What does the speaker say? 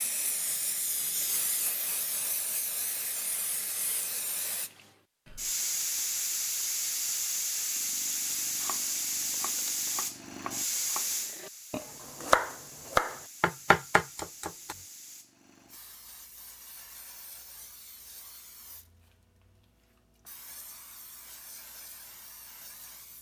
(no speech)